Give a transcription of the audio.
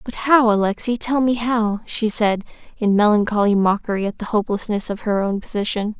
"But how, Alexei? Tell me how," she said, in melancholy mockery at the hopelessness of her own position.